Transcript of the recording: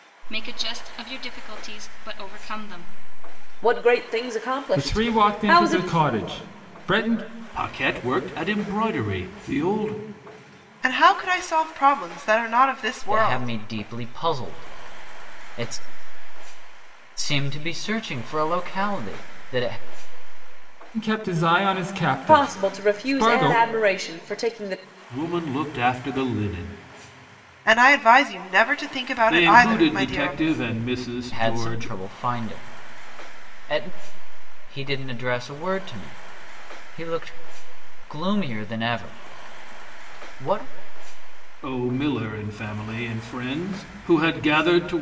Make a jest of your difficulties, but overcome them. What great things accomplished. The three walked into the cottage. Breton. Paquette worked at embroidery. The old... And how could I solve problems that are not of this world? They have me deeply puzzled. It seemed to be searching for a locality that it... He kept his eye on his captive. Possible to refuse and admiration for taking the... Woman looked after the linen. And I advise you never to think about it either, my dear. Detective and Mrs. Had some trouble finding. He didn't address a word to me. He looked gloomier than ever. What? Oh, Miller and family and friends, who had gathered to